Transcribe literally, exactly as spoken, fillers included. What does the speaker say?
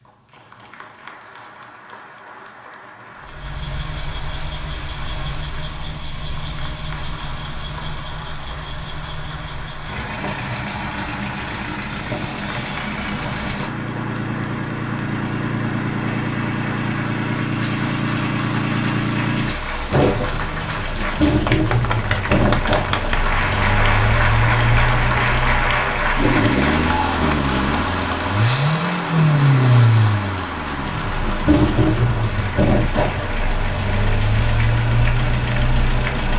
(no speech)